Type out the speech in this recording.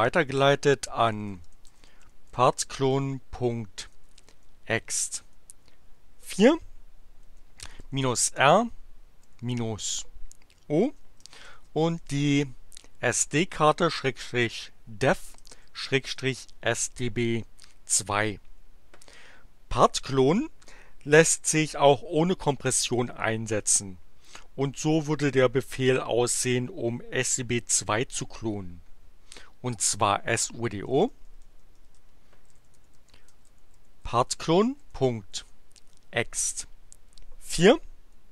weitergeleitet an partsclone.ext4 -r -o und die SD-Karte /dev/SDB2. Partsclone lässt sich auch ohne Kompression einsetzen. Und so würde der Befehl aussehen, um SDB2 zu klonen. Und zwar sudo partsclone.ext4